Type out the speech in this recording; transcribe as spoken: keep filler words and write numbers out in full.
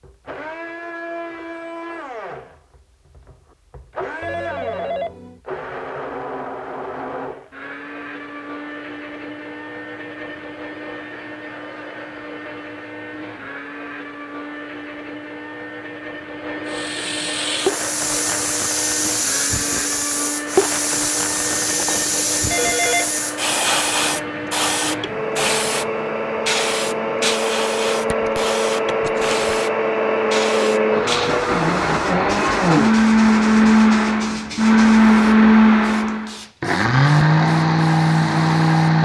(no speech)